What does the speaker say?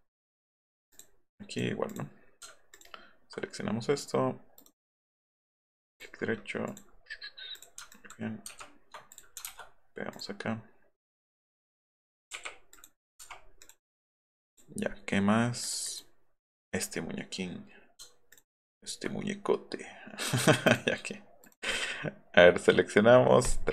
Aquí igual, ¿no? Seleccionamos esto. Clic derecho. Bien. Pegamos acá. Ya, ¿qué más? Este muñequín. Este muñecote. Ya que. A ver, seleccionamos.